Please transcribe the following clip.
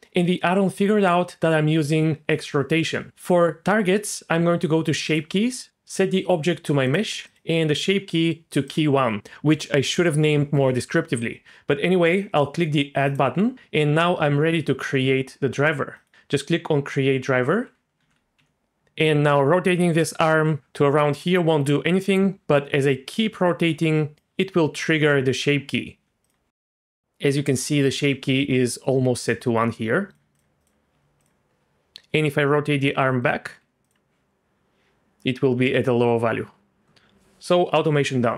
In the add-on figured out that I'm using X rotation. For targets, I'm going to go to shape keys, set the object to my mesh, and the shape key to key 1, which I should have named more descriptively. But anyway, I'll click the add button, and now I'm ready to create the driver. Just click on create driver. And now rotating this arm to around here won't do anything, but as I keep rotating, it will trigger the shape key. As you can see, the shape key is almost set to 1 here. And if I rotate the arm back, it will be at a lower value. So automation done.